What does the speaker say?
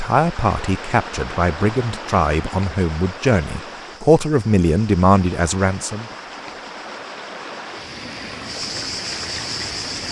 entire party captured by brigand tribe on homeward journey. 250,000 demanded as ransom.